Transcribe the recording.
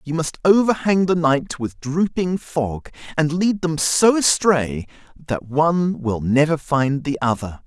You must overhang the night with drooping fog, and lead them so astray that one will never find the other.